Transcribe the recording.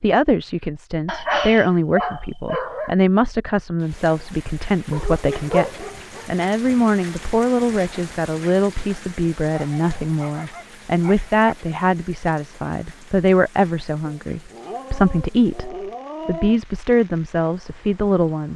The others you can stint, they are only working people, and they must accustom themselves to be content with what they can get. And every morning the poor little wretches got a little piece of bee bread and nothing more, and with that they had to be satisfied, though they were ever so hungry. Something to eat. The bees bestirred themselves to feed the little ones,